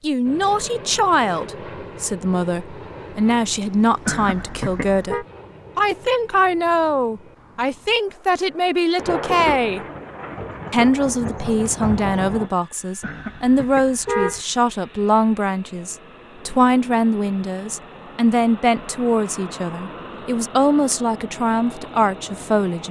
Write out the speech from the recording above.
"You naughty child," said the mother, and now she had not time to kill Gerda. "I think I know. I think that it may be little Kay." Tendrils of the peas hung down over the boxes, and the rose trees shot up long branches, twined round the windows, and then bent towards each other. It was almost like a triumphant arch of foliage